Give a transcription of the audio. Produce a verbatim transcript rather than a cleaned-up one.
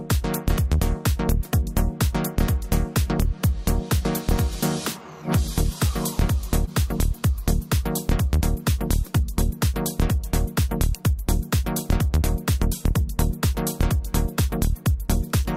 (no speech)